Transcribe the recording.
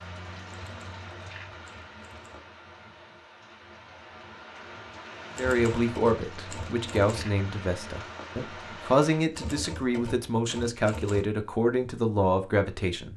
Very oblique orbit, which Gauss named Vesta, causing it to disagree with its motion as calculated according to the law of gravitation.